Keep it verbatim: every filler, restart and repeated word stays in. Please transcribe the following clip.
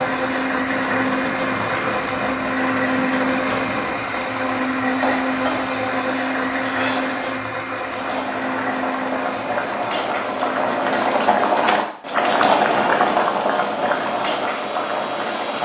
(no speech)